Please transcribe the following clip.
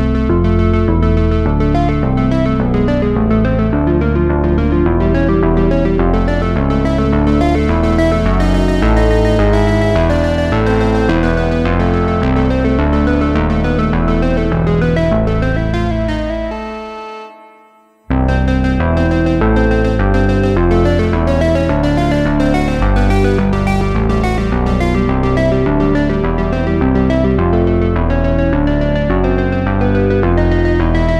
(no speech)